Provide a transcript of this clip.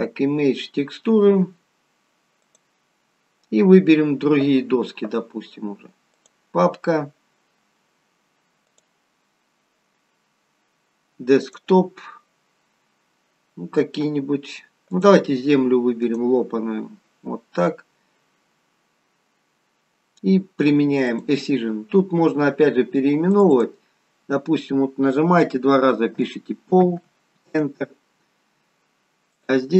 Так, image текстуры. И выберем другие доски, допустим, уже. Папка. Десктоп. Ну, какие-нибудь. Ну, давайте землю выберем лопаную. Вот так. И применяем Excision. Тут можно опять же переименовывать. Допустим, вот нажимаете 2 раза, пишите Pole, Enter. А здесь